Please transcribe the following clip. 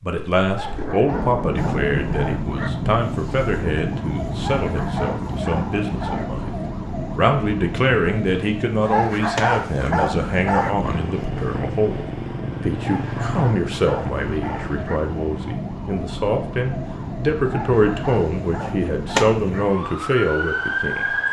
But at last, old Papa declared that it was time for Featherhead to settle himself to some business in life, roundly declaring that he could not always have him as a hanger-on in the paternal home. "Pete, you calm yourself, my liege," replied Wolsey, in the soft and deprecatory tone which he had seldom known to fail with the king.